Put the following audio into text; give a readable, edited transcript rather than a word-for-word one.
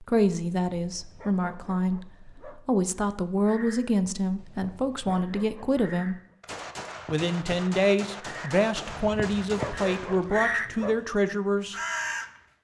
"Crazy, that is," remarked Klein. "Always thought the world was against him, and folks wanted to get quit of him." Within 10 days, vast quantities of plate were brought to their treasurers.